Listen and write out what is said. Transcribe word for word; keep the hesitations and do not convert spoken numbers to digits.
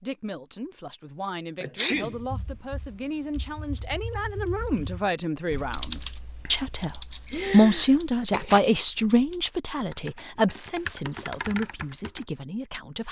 Dick Milton, flushed with wine in victory, held aloft the purse of guineas and challenged any man in the room to fight him three rounds. Chatel, Monsieur Darzac, by a strange fatality, absents himself and refuses to give any account of